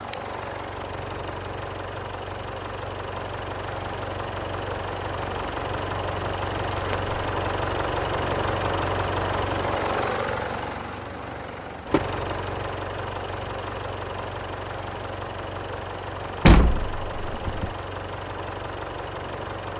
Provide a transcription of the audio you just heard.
(no speech)